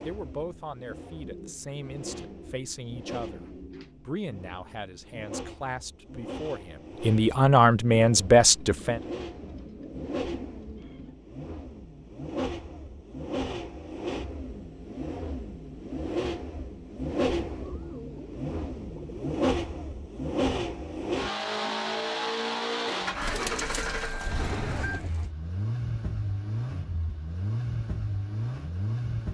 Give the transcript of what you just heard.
They were both on their feet at the same instant, facing each other. Brian now had his hands clasped before him, in the unarmed man's best defense.